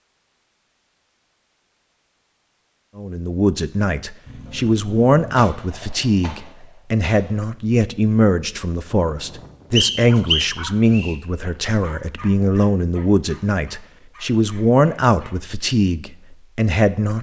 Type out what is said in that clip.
Alone in the woods at night, she was worn out with fatigue, and had not yet emerged from the forest. This anguish was mingled with her terror at being alone in the woods at night. She was worn out with fatigue, and had not